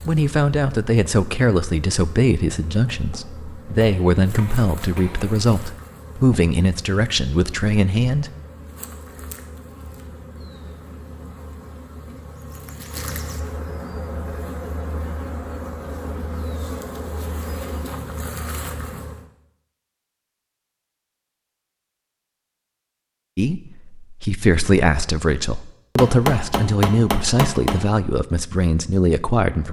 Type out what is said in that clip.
When he found out that they had so carelessly disobeyed his injunctions, they were then compelled to reap the result, moving in its direction with tray in hand. He fiercely asked of Rachel, able to rest until he knew precisely the value of Miss Brain's newly acquired information.